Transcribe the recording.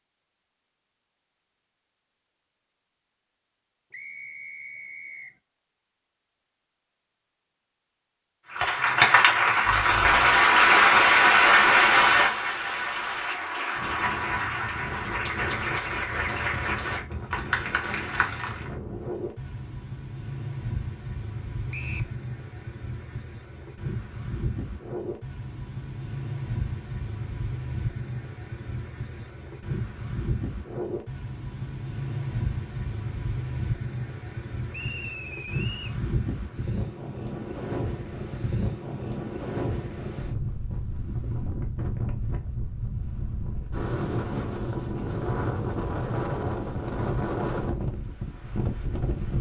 (no speech)